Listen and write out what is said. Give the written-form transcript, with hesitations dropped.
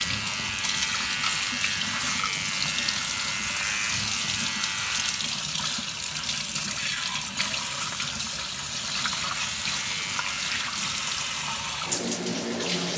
(no speech)